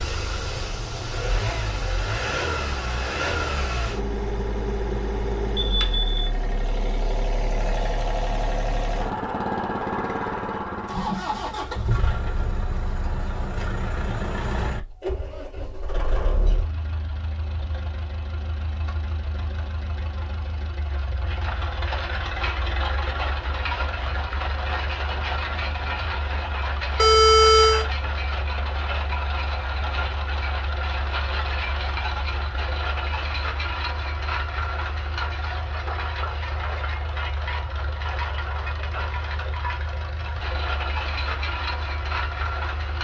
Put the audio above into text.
(no speech)